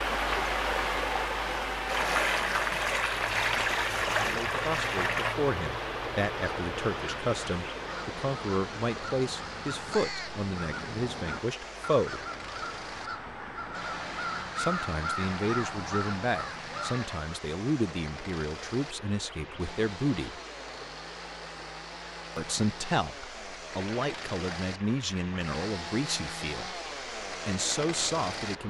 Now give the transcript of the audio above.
Prostrate before him, that after the Turkish custom, the conqueror might place his foot on the neck of his vanquished foe. Sometimes the invaders were driven back, sometimes they eluded the imperial troops and escaped with their booty. But some talc, a light-colored magnesian mineral of greasy feel, and so soft that it can